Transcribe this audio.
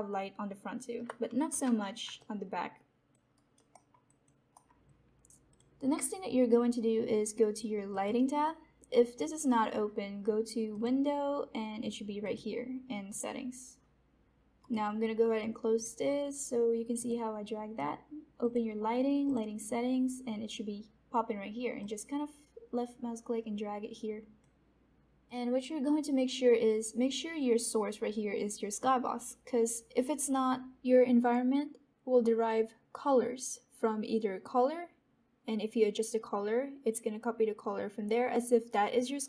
light on the front too, but not so much on the back. The next thing that you're going to do is go to your lighting tab. If this is not open, go to Window, and it should be right here in Settings. Now I'm going to go ahead and close this so you can see how I drag that. Open your lighting settings, and it should be popping right here, and just kind of left mouse click and drag it here. And what you're going to make sure your source right here is your Skybox, because if it's not, your environment will derive colors from either color, and if you adjust the color, it's going to copy the color from there as if that is your